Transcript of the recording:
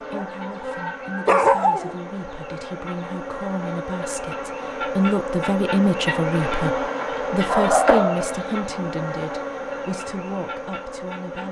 Oh, how often, in the disguise of a reaper, did he bring her corn in a basket, and look the very image of a reaper. The first thing Mr. Huntingdon did was to walk up to Annabella